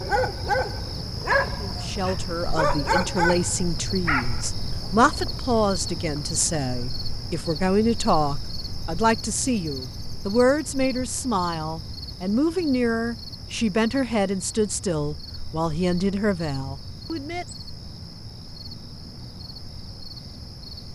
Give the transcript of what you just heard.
Shelter of the interlacing trees, Moffat paused again to say, "If we're going to talk, I'd like to see you." The words made her smile, and moving nearer, she bent her head and stood still while he undid her veil. "You admit